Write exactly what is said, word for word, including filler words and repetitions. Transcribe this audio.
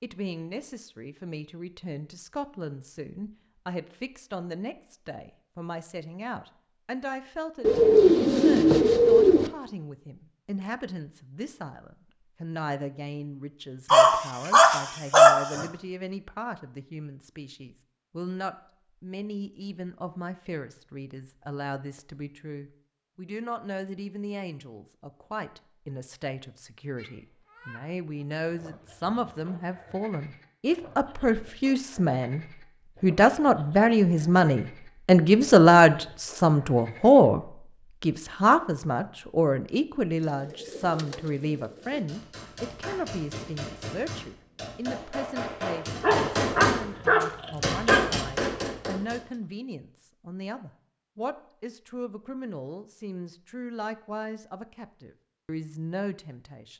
It being necessary for me to return to Scotland soon, I had fixed on the next day for my setting out, and I felt a tender concern at the thought of parting with him. Inhabitants of this island can neither gain riches nor powers by taking away the liberty of any part of the human species. Will not many even of my fairest readers allow this to be true? We do not know that even the angels are quite in a state of security. Nay, we know that some of them have fallen. If a profuse man, who does not value his money, and gives a large sum to a whore, gives half as much or an equally large sum to relieve a friend, it cannot be esteemed as virtue. In the present case, there is half on one side and no convenience on the other. What is true of a criminal seems true likewise of a captive. There is no temptation